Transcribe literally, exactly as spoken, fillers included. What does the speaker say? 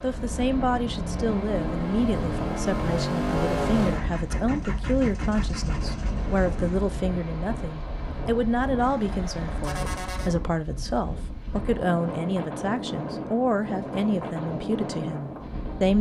So if the same body should still live and immediately from the separation of the little finger have its own peculiar consciousness, whereof the little finger knew nothing, it would not at all be concerned for it as a part of itself, or could own any of its actions, or have any of them imputed to him.